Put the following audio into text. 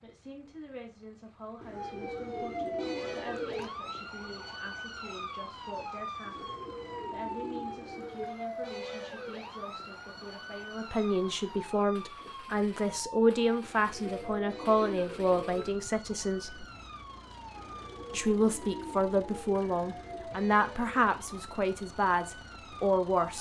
It seemed to the residents of Hull House most important that every effort should be made to ascertain just what did happen, that every means of securing information should be exhausted before a final opinion should be formed, and this odium fastened upon a colony of law-abiding citizens, which we will speak further before long, and that perhaps was quite as bad, or worse,